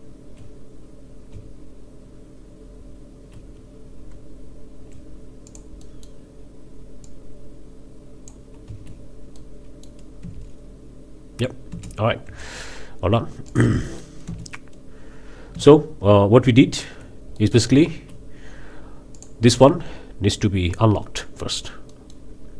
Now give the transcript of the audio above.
Yep. All right. All done. So what we did is basically this one needs to be unlocked first.